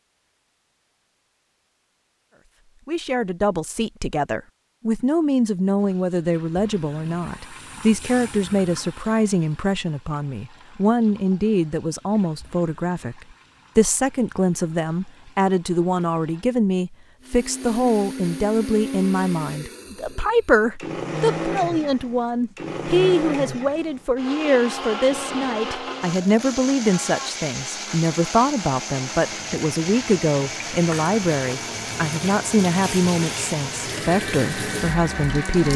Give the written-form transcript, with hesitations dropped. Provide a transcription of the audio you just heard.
We shared a double seat together. With no means of knowing whether they were legible or not, these characters made a surprising impression upon me, one, indeed, that was almost photographic. This second glimpse of them, added to the one already given me, fixed the whole indelibly in my mind. The Piper, the brilliant one, he who has waited for years for this night. I had never believed in such things, never thought about them, but it was a week ago, in the library. I have not seen a happy moment since. Spectre, her husband repeated.